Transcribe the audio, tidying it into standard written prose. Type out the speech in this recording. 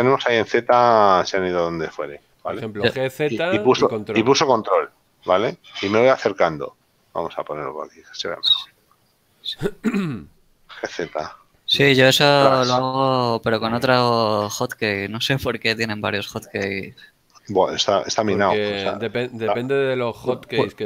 tenemos ahí en Z, se han ido donde fuere, ¿vale? Por ejemplo, GZ y puso control, ¿vale? Y me voy acercando. Vamos a ponerlo por aquí, que se vea mejor. GZ. Sí, yo eso lo hago, pero con otro hotkey. No sé por qué tienen varios hotkeys. Bueno, está minado. O sea, depende de los hotkeys que